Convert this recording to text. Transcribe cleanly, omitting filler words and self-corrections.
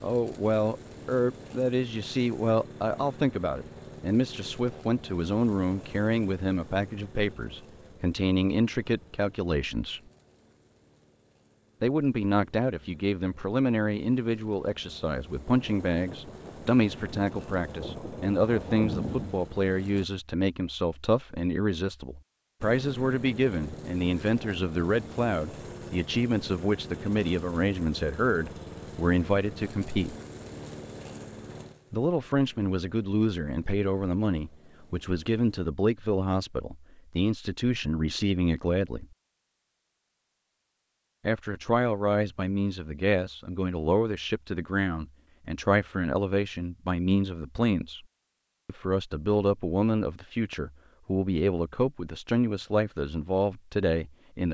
Oh, well, that is, you see, well, I'll think about it. And Mr. Swift went to his own room, carrying with him a package of papers containing intricate calculations. They wouldn't be knocked out if you gave them preliminary individual exercise with punching bags, dummies for tackle practice, and other things the football player uses to make himself tough and irresistible. Prizes were to be given, and the inventors of the Red Cloud, the achievements of which the Committee of Arrangements had heard, were invited to compete. The little Frenchman was a good loser and paid over the money, which was given to the Blakeville Hospital, the institution receiving it gladly. After a trial rise by means of the gas, I'm going to lower the ship to the ground and try for an elevation by means of the planes, for us to build up a woman of the future who will be able to cope with the strenuous life that is involved today in the